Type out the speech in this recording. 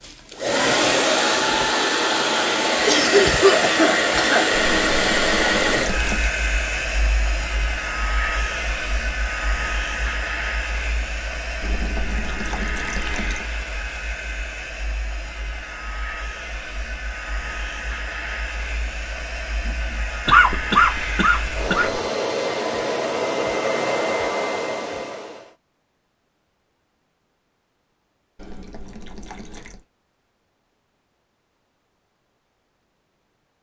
(no speech)